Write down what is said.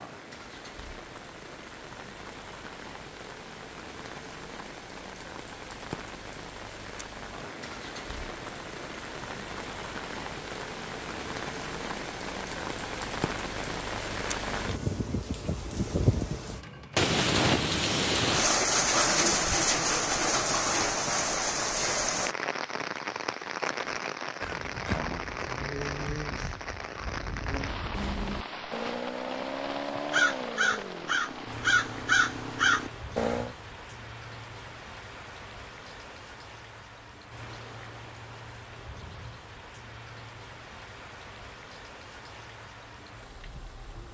(no speech)